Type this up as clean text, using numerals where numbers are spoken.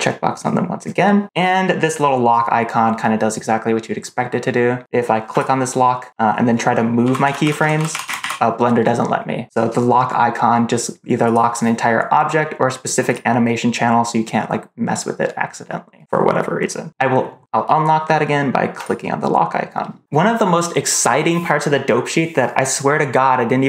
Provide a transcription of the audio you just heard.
checkbox on them once again. And this little lock icon kind of does exactly what you'd expect it to do. If I click on this lock and then try to move my keyframes, Blender doesn't let me. So the lock icon just either locks an entire object or a specific animation channel, so you can't like mess with it accidentally for whatever reason. I'll unlock that again by clicking on the lock icon. One of the most exciting parts of the dope sheet that I swear to God I didn't